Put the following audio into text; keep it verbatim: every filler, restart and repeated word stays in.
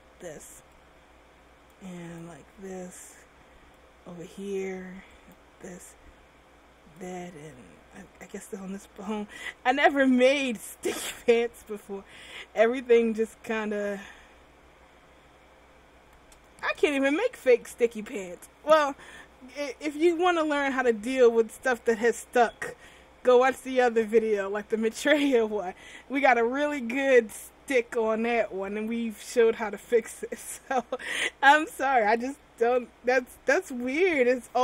this, and like this over here, this, that, and I, I guess on this bone. I never made sticky pants before. Everything just kind of, I can't even make fake sticky pants. Well, if you want to learn how to deal with stuff that has stuck, go watch the other video, like the Maitreya one. We got a really good stick on that one, and we showed how to fix it. So, I'm sorry, I just don't, that's, that's weird. It's